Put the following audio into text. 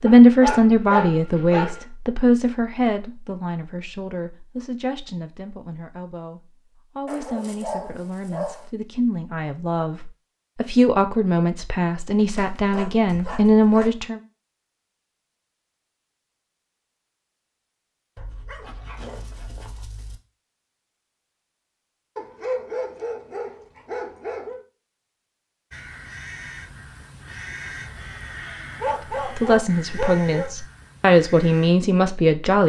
The bend of her slender body at the waist, the pose of her head, the line of her shoulder, the suggestion of dimple in her elbow, always so many separate allurements to the kindling eye of love. A few awkward moments passed, and he sat down again, and in a more determined to lessen his repugnance. That is what he means. He must be a jolly